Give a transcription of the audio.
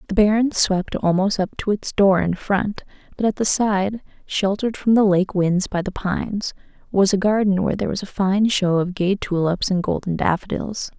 The Baron swept almost up to its door in front, but at the side, sheltered from the lake winds by the pines, was a garden where there was a fine show of gay tulips and golden daffodils.